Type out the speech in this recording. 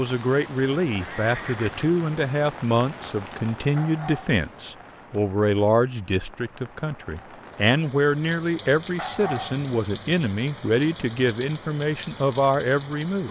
was a great relief after the 2.5 months of continued defense over a large district of country, and where nearly every citizen was an enemy ready to give information of our every move.